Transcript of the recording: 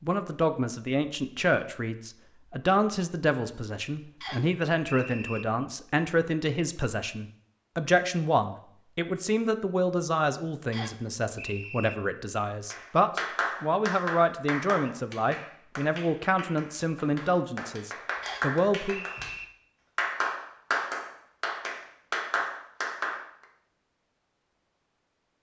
One of the dogmas of the ancient church reads, "A dance is the devil's possession, and he that entereth into a dance entereth into his possession." Objection 1. It would seem that the will desires all things of necessity, whatever it desires. But, while we have a right to the enjoyments of life, we never will countenance sinful indulgences. The whirlpool...